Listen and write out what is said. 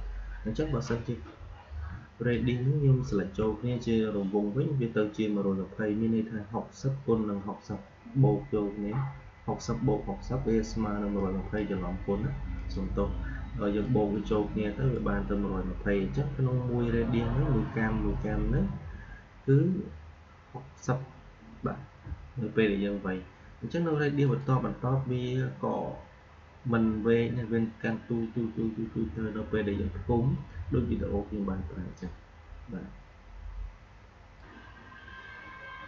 chắc bà sân chứ reading nhưng sẽ là châu nghe chưa rồi vùng với việc tàu chi mà rồi gặp thầy mini thay học sắp quân là học sắp bộ châu nhé học sắp ESMA rồi gặp thầy cho lòng quân á xong tôi rồi giờ bộ cái châu nghe tới việc bàn tâm rồi gặp thầy chắc nó mùi reading nó mùi cam đấy cứ học sắp bạn người về để dân vậy chắc nó reading một to vì có mình về nhân viên can tu nó về để dân cúng đôi video phiên bản tại chắc